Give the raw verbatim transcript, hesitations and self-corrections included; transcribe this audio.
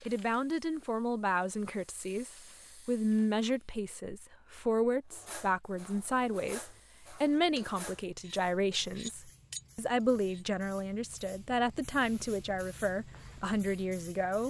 It abounded in formal bows and courtesies, with measured paces, forwards, backwards, and sideways, and many complicated gyrations. As I believe generally understood that at the time to which I refer, a hundred years ago,